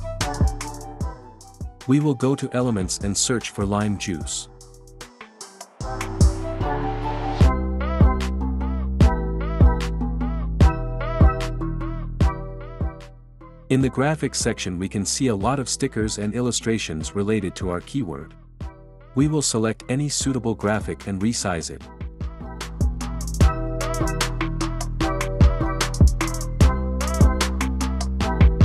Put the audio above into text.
We will go to Elements and search for lime juice. In the graphics section we can see a lot of stickers and illustrations related to our keyword. We will select any suitable graphic and resize it.